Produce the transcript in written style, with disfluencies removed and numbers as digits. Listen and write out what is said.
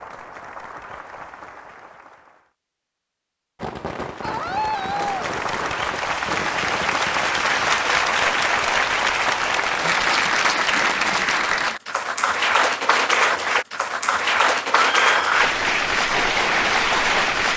(no speech)